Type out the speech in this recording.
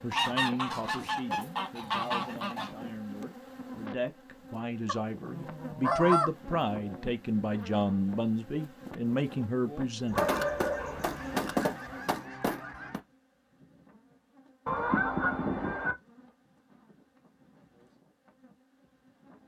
her shining copper shield, her galvanized ironwork, her deck, white as ivory, betrayed the pride taken by John Bunsby in making her presentable.